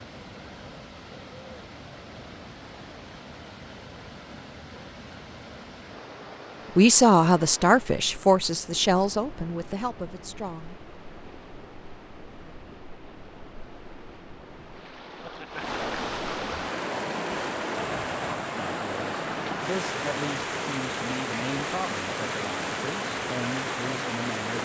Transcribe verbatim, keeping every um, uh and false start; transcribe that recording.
We saw how the starfish forces the shells open with the help of its strong. This at least seems to be the main problem with electric only used in a manner